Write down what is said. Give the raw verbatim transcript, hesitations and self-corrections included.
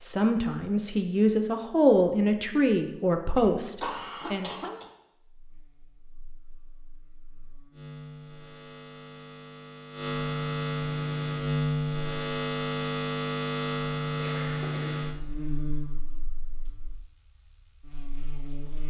Sometimes he uses a hole in a tree or post, and some